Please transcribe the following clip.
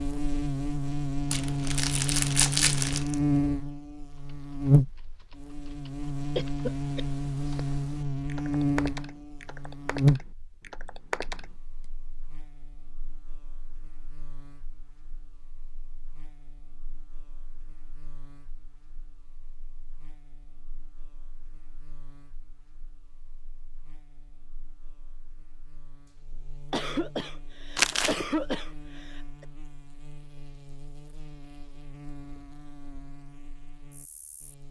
(no speech)